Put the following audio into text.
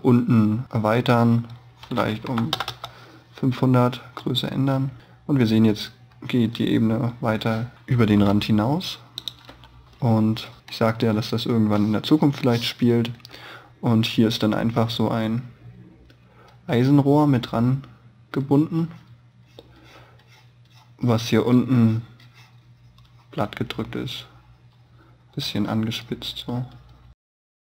unten erweitern, vielleicht um 500 Größe ändern. Und wir sehen, jetzt geht die Ebene weiter über den Rand hinaus. Und ich sagte ja, dass das irgendwann in der Zukunft vielleicht spielt. Und hier ist dann einfach so ein Eisenrohr mit dran gebunden, was hier unten platt gedrückt ist. Bisschen angespitzt so.